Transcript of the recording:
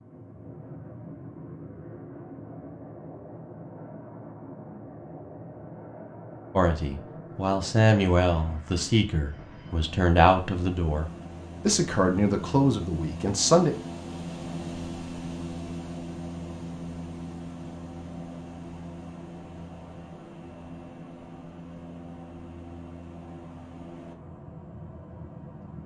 While Samuel, the seeker, was turned out of the door. This occurred near the close of the week, and Sunday.